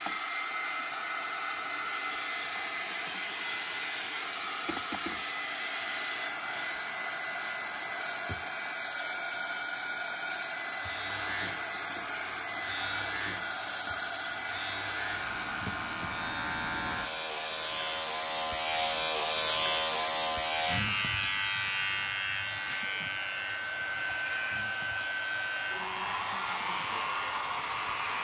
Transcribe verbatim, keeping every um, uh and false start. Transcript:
(no speech)